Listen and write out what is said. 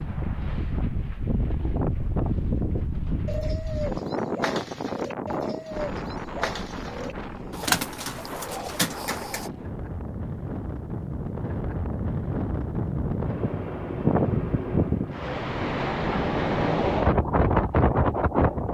(no speech)